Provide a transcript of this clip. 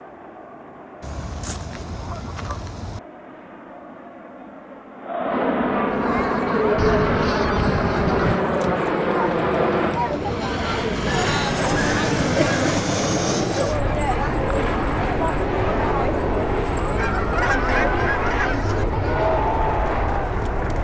(no speech)